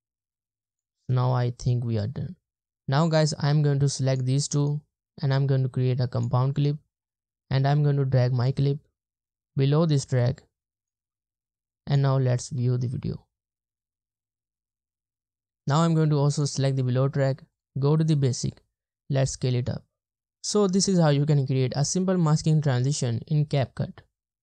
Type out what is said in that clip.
Now I think we are done. Now guys, I'm going to select these two and I'm going to create a compound clip and I'm going to drag my clip below this track. And now let's view the video. Now I'm going to also select the below track, go to the basic, let's scale it up. So this is how you can create a simple masking transition in CapCut.